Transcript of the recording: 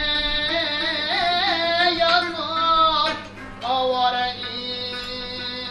(no speech)